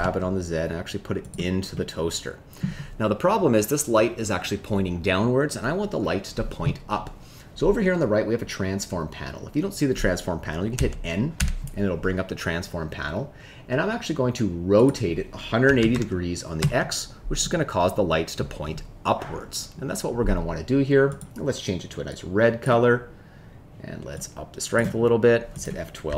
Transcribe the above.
grab it on the Z and actually put it into the toaster. Now the problem is this light is actually pointing downwards and I want the light to point up. So over here on the right we have a transform panel. If you don't see the transform panel, you can hit N and it'll bring up the transform panel. And I'm actually going to rotate it 180 degrees on the X, which is going to cause the lights to point upwards. And that's what we're going to want to do here. Let's change it to a nice red color. And let's up the strength a little bit. Let's hit F12.